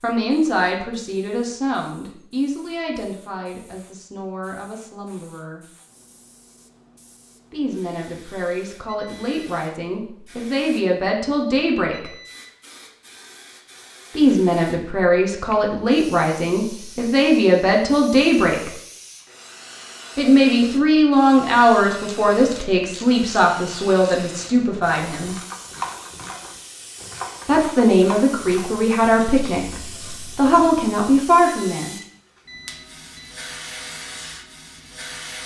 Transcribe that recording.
From the inside proceeded a sound, easily identified as the snore of a slumberer. These men of the prairies call it late rising, if they be abed till daybreak. These men of the prairies call it late rising, if they be abed till daybreak. It may be 3 long hours before this pig sleeps off the swill that has stupefied him. That's the name of the creek where we had our picnic. The hovel cannot be far from there.